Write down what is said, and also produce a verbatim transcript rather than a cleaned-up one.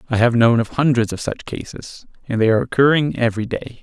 I have known of hundreds of such cases, and they are occurring every day.